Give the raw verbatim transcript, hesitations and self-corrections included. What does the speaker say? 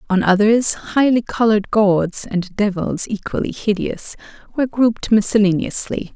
On others, highly colored gods and devils equally hideous were grouped miscellaneously.